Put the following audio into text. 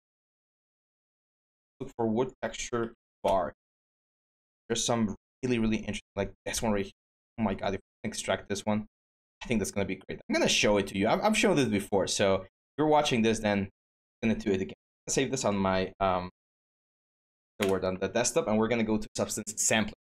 Look for wood texture bar. There's some really interesting, like this one right here. Oh my god, if we can extract this one, I think that's gonna be great. I'm gonna show it to you. I've shown this before, so if you're watching this, then I'm gonna do it again. Save this on my on the desktop, and we're gonna go to Substance Sampling.